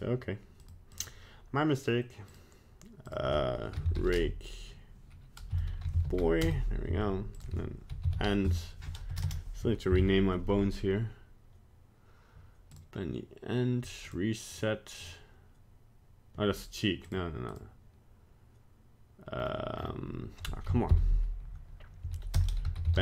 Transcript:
Okay, my mistake. Rake boy, there we go. And still need to rename my bones here. Then the end reset. Oh, that's a cheek. No. Oh, come on.